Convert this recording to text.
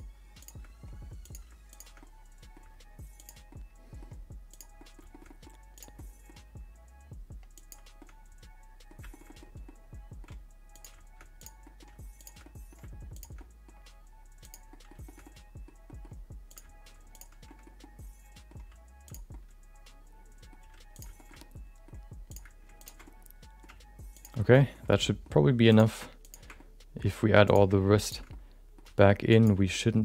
Okay, that should probably be enough. If we add all the rest back in, we shouldn't